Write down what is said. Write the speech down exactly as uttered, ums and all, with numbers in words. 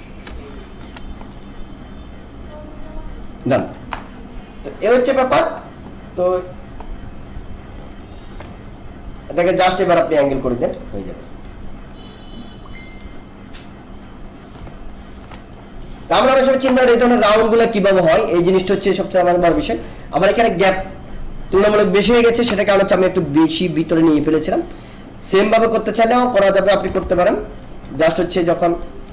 ডান। তো এ হচ্ছে ব্যাপার। তো এটাকে জাস্ট এবার আপনি অ্যাঙ্গেল করে দেন, হয়ে যাবে। আমরা অনেক সময় চিন্তা করি এই ধরনের রাউন্ডগুলো কিভাবে হয়, এই জিনিসটা হচ্ছে সবচেয়ে আমাদের বড় বিষয়। আমার এখানে গ্যাপ তুলনামূলক বেশি হয়ে গেছে, সেটা কারণ হচ্ছে আমি একটু বেশি ভিতরে নিয়ে ফেলেছিলাম। সেম ভাবে করতে চাইলেও করা যাবে, আপনি করতে পারেন। জাস্ট হচ্ছে যখন